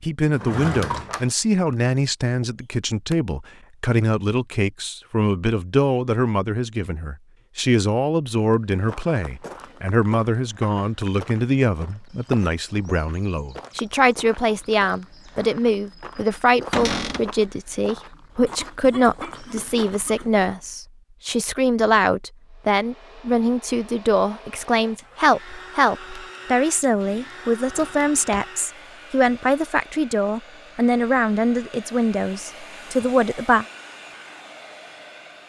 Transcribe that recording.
Peep in at the window and see how Nanny stands at the kitchen table, cutting out little cakes from a bit of dough that her mother has given her. She is all absorbed in her play, and her mother has gone to look into the oven at the nicely browning loaf. She tried to replace the arm, but it moved with a frightful rigidity which could not deceive a sick nurse. She screamed aloud, then, running to the door, exclaimed, "Help! Help!" Very slowly, with little firm steps, he went by the factory door and then around under its windows to the wood at the back.